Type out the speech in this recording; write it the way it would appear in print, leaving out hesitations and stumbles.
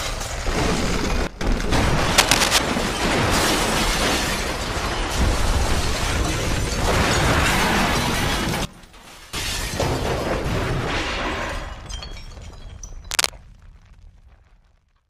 (no speech)